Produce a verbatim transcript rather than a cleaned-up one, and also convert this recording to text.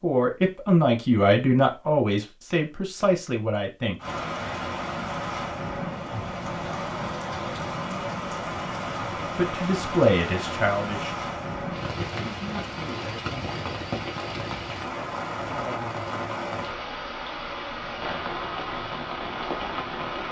For if, unlike you, I do not always say precisely what I think. But to display it is childish.